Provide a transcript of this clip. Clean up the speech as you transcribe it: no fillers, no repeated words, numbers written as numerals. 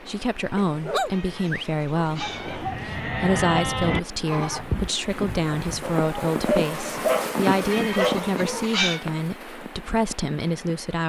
She kept her own, and became it very well. But his eyes filled with tears, which trickled down his furrowed old face. The idea that he should never see her again depressed him in his lucid hours.